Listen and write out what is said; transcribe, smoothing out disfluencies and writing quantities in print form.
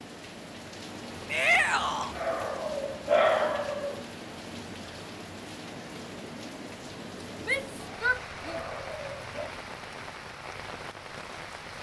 (no speech)